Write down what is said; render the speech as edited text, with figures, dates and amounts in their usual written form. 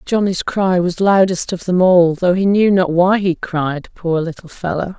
Johnny's cry was loudest of them all, though he knew not why he cried, poor little fellow.